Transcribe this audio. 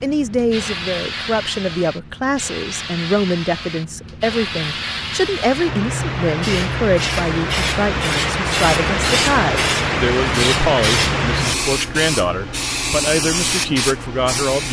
In these days of the corruption of the upper classes and Roman decadence of everything, shouldn't every innocent whim be encouraged by the contrite ones who strive against the tides? There was Polly, Mrs. Cork's granddaughter, but either Mr. Seabrook forgot her altogether,